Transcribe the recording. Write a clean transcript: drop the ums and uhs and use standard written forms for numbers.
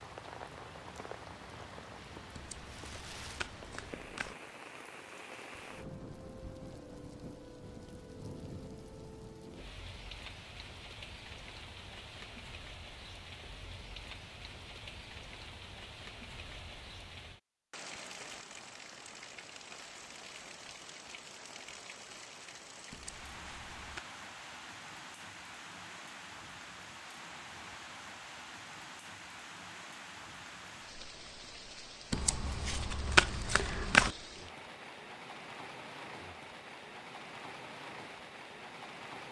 (no speech)